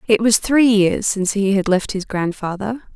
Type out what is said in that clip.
It was 3 years since he had left his grandfather,